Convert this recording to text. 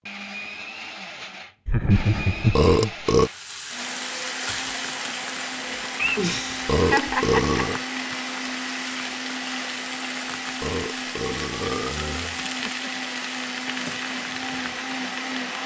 (no speech)